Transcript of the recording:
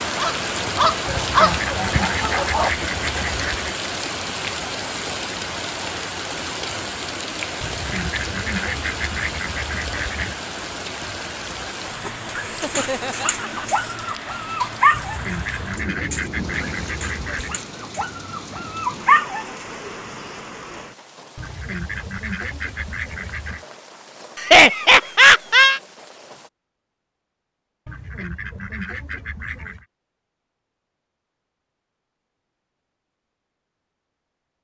(no speech)